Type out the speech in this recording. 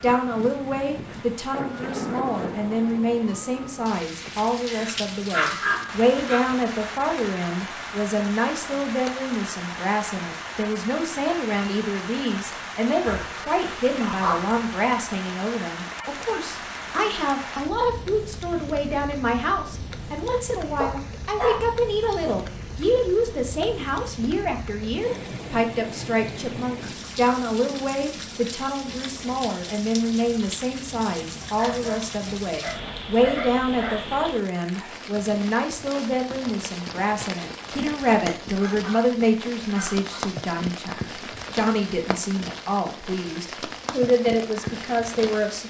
Down a little way the tub grew smaller and then remained the same size all the rest of the way. Way down at the farther end was a nice little bedroom with some grass in it. There was no sand around either of these, and they were quite hidden by the long grass hanging over them. Of course, I have a lot of food stored away down in my house, and once in a while I wake up and eat a little. Do you use the same house year after year? Piped up Striped Chipmunk. Down a little way the tunnel grew smaller and then remained the same size all the rest of the way. Way down at the farther end was a nice little bedroom with some grass in it. Peter Rabbit delivered Mother Nature's message to Johnny Chuck. Johnny didn't seem at all pleased, concluded that it was because they were of